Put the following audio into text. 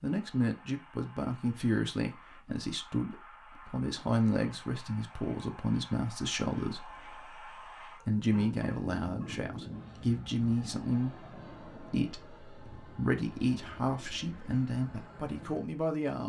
The next minute Jip was barking furiously as he stood upon his hind legs, resting his paws upon his master's shoulders. And Jimmy gave a loud shout. Give Jimmy something to eat. Ready to eat half sheep and damper. But he caught me by the arm.